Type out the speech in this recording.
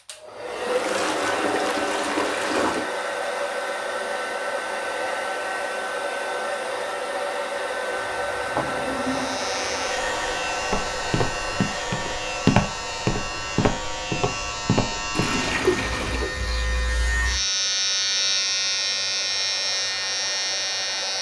(no speech)